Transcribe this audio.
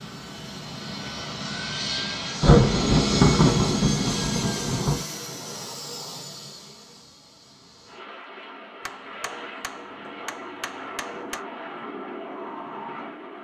(no speech)